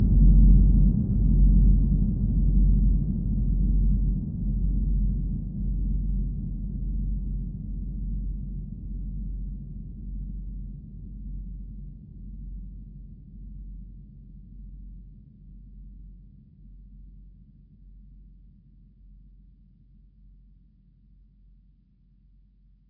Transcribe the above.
(no speech)